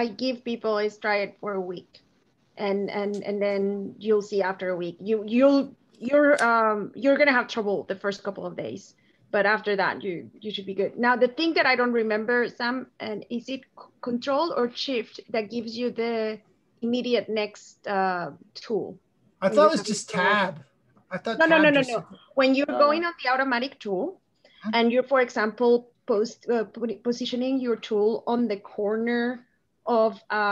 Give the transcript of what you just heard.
give people is try it for a week, and then you'll see after a week you're gonna have trouble the first couple of days, but after that you should be good. Now the thing that I don't remember, Sam, and is it Control or Shift that gives you the immediate next tool? I thought it was just Tab. I thought no. When you're going on the automatic tool and you're, for example, positioning your tool on the corner of